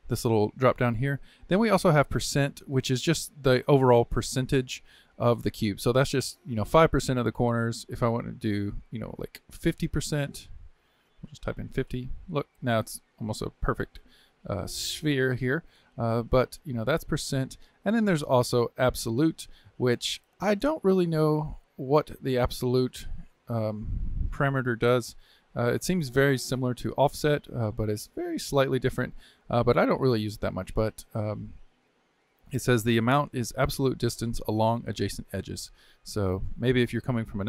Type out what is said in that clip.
this little drop down here. Then we also have %, which is just the overall percentage of the cube. So that's just, you know, 5% of the corners. If I want to do, you know, like 50%, we'll just type in 50. Look, now it's almost a perfect sphere here. But, you know, that's %. And then there's also absolute, which I don't really know what the absolute parameter does. It seems very similar to offset, but it's very slightly different. But I don't really use it that much. But it says the amount is absolute distance along adjacent edges. So maybe if you're coming from an